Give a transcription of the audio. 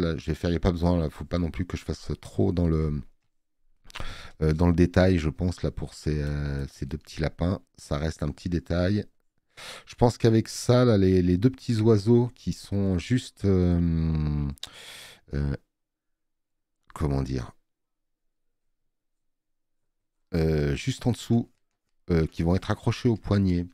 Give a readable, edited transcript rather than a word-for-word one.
Là, je vais faire, il n'y a pas besoin, il ne faut pas non plus que je fasse trop dans le détail, je pense, là, pour ces 2 petits lapins. Ça reste un petit détail. Je pense qu'avec ça, là, les 2 petits oiseaux qui sont juste... comment dire, juste en dessous, qui vont être accrochés au poignet.